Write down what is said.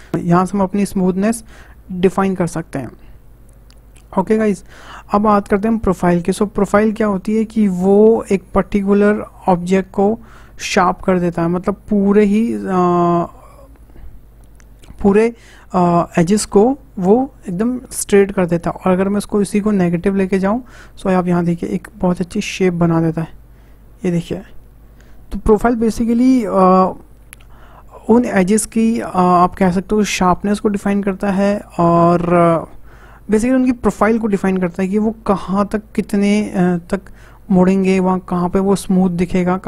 यहाँ से हम अपनी स्मूथनेस डिफाइन कर सकते हैं। ओके गाइज, अब बात करते हैं हम प्रोफाइल की। सो प्रोफाइल क्या होती है कि वो एक पर्टिकुलर ऑब्जेक्ट को शार्प कर देता है, मतलब पूरे एजेस को वो एकदम स्ट्रेट कर देता है। और अगर मैं इसको इसी को नेगेटिव लेके जाऊँ, सो आप यहाँ देखिए एक बहुत अच्छी शेप बना देता है, ये देखिए। तो प्रोफाइल बेसिकली उन एजेस की आप कह सकते हो शार्पनेस को डिफाइन करता है, और बेसिकली उनकी प्रोफाइल को डिफाइन करता है कि वो कहाँ तक कितने तक मुड़ेंगे, वहाँ कहाँ पे वो स्मूथ दिखेगा।